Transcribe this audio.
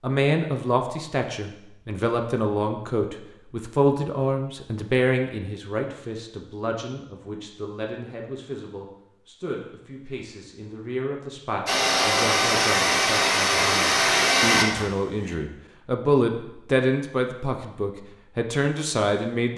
A man of lofty stature, enveloped in a long coat, with folded arms and bearing in his right fist a bludgeon of which the leaden head was visible, stood a few paces in the rear of the spot the internal injury. A bullet, deadened by the pocketbook, had turned aside and made